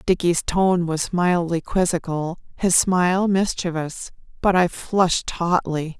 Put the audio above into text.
Dickie's tone was mildly quizzical, his smile mischievous, but I flushed hotly.